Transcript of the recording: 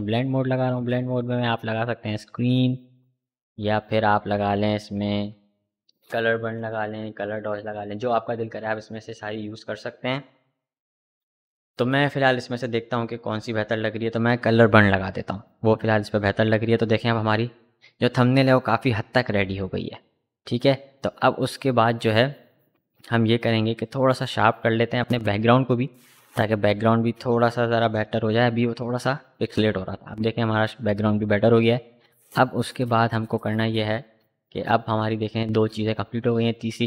Blend mode लगा रहा हूँ। ब्लेंड मोड में आप लगा सकते हैं स्क्रीन, या फिर आप लगा लें इसमें कलर बर्न लगा लें, कलर डॉज लगा लें, जो आपका दिल करे आप इसमें से सारी यूज़ कर सकते हैं। तो मैं फ़िलहाल इसमें से देखता हूँ कि कौन सी बेहतर लग रही है, तो मैं कलर बर्न लगा देता हूँ, वो फ़िलहाल इस पर बेहतर लग रही है। तो देखें अब हमारी जो थंबनेल है वो काफ़ी हद तक रेडी हो गई है, ठीक है। तो अब उसके बाद जो है हम ये करेंगे कि थोड़ा सा शार्प कर लेते हैं अपने बैकग्राउंड को भी, ताकि बैकग्राउंड भी थोड़ा सा ज़रा बेटर हो जाए। अभी वो थोड़ा सा पिक्सलेट हो रहा था, अब देखें हमारा बैकग्राउंड भी बेटर हो गया है। अब उसके बाद हमको करना यह है कि अब हमारी देखें 2 चीज़ें कंप्लीट हो गई हैं। तीसरी